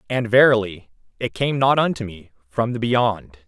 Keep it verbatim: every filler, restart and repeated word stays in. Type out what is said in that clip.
And verily, it came not unto me from the beyond.